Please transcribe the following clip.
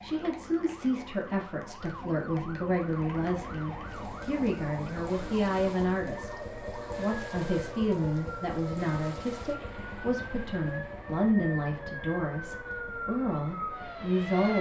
She had soon ceased her efforts to flirt with Gregory Leslie. He regarded her with the eye of an artist. What of his feeling that was not artistic was paternal. London life to Doris, Earle, resolved